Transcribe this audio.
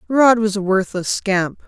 Rod was a worthless scamp.